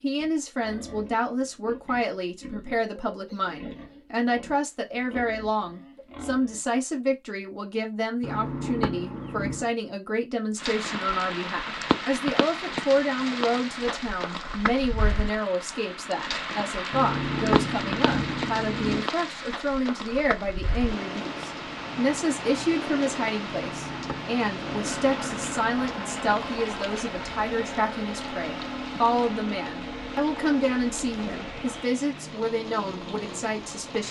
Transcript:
He and his friends will doubtless work quietly to prepare the public mind, and I trust that ere very long, some decisive victory will give them the opportunity for exciting a great demonstration on our behalf. As the elephant tore down the road to the town, many were the narrow escapes that, as they thought, those coming up had of being crushed or thrown into the air by the angry beast. Nessus issued from his hiding place, and, with steps as silent and stealthy as those of a tiger tracking his prey, followed the man. I will come down and see him. His visits, were they known, would excite suspicion.